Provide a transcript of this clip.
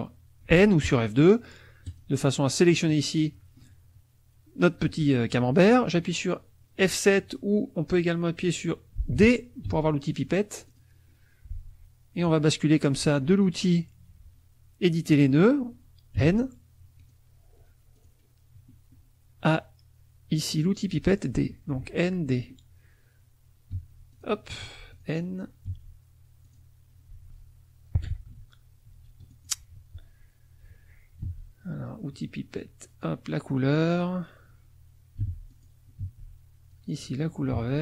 N ou sur F2, de façon à sélectionner ici notre petit camembert. J'appuie sur F7 ou on peut également appuyer sur D pour avoir l'outil pipette. Et on va basculer comme ça de l'outil éditer les nœuds, N, à ici l'outil pipette D. Donc N, D. Hop, N. Alors, outil pipette, hop, la couleur. Ici, la couleur verte.